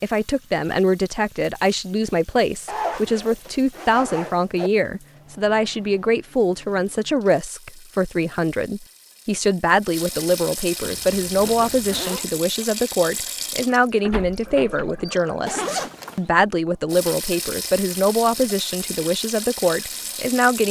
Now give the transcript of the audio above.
If I took them and were detected, I should lose my place, which is worth 2,000 francs a year, so that I should be a great fool to run such a risk for 300. He stood badly with the liberal papers, but his noble opposition to the wishes of the court is now getting him into favor with the journalists.